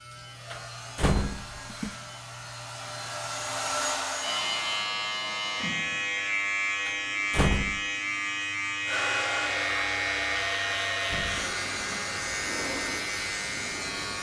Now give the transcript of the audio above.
(no speech)